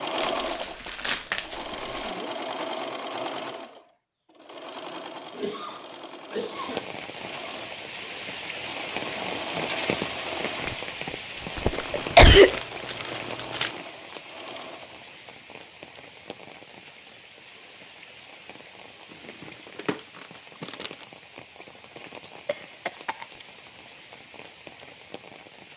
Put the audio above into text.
(no speech)